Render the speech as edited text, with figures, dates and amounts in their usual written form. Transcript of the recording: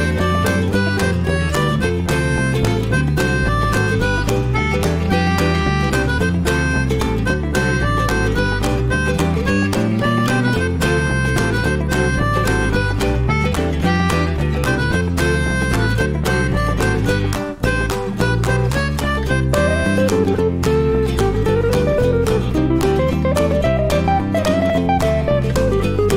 (no speech)